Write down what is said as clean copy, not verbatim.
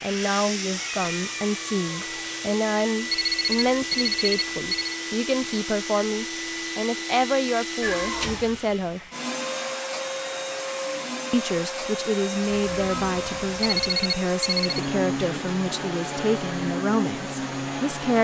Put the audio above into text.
and now you've come and seen, and I'm immensely grateful. You can keep her for me, and if ever you are poor, you can sell her. Features which it is made thereby to present in comparison with the character from which it is taken in the romance. This character